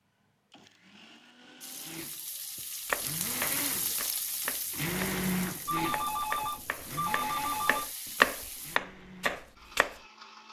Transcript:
(no speech)